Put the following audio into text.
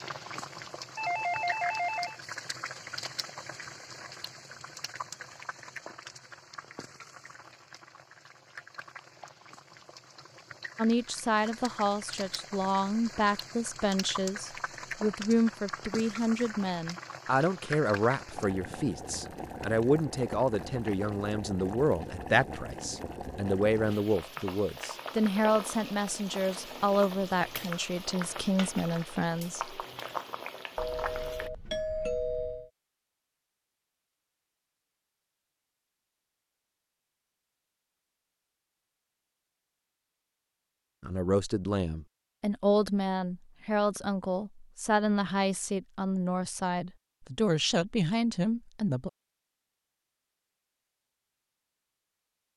On each side of the hall stretched long, backless benches with room for 300 men. I don't care a rap for your feasts, and I wouldn't take all the tender young lambs in the world at that price, and the way round the wolf to the woods. Then Harold sent messengers all over that country to his kinsmen and friends. On a roasted lamb. An old man, Harold's uncle, sat in the high seat on the north side. The door shut behind him, and the